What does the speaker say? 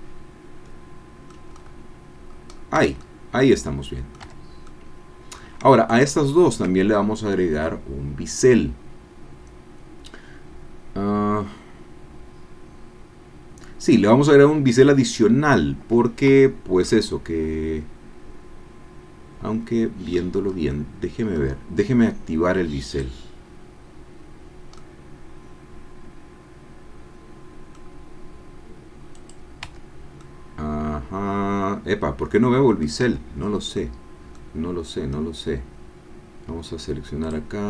Ahí estamos bien. Ahora, a estas dos también le vamos a agregar un bisel. Sí, le vamos a agregar un bisel adicional, porque, pues eso, que... Aunque viéndolo bien, déjeme ver, déjeme activar el bisel. Ajá, epa, ¿por qué no veo el bisel? No lo sé. Vamos a seleccionar acá.